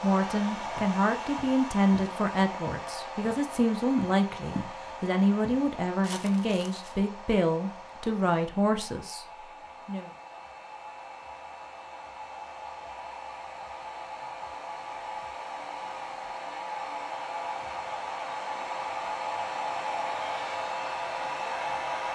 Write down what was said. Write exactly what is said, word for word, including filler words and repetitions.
Morton can hardly be intended for Edwards, because it seems unlikely that anybody would ever have engaged Big Bill to ride horses. No.